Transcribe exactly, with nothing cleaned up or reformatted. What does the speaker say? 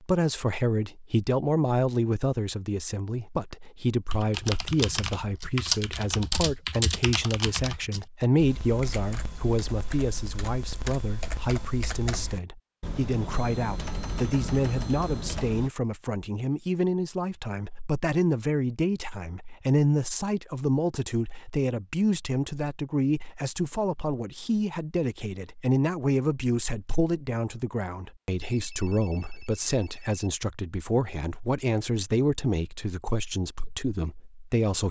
But as for Herod, he dealt more mildly with others of the assembly, but he deprived Matthias of the high priesthood, as in part an occasion of this action, and made Joazar, who was Matthias's wife's brother, high priest in his stead. He then cried out that these men had not abstained from affronting him even in his lifetime, but that in the very daytime, and in the sight of the multitude, they had abused him to that degree as to fall upon what he had dedicated, and in that way of abuse had pulled it down to the ground. Made haste to Rome, but sent, as instructed beforehand, what answers they were to make to the questions put to them. They also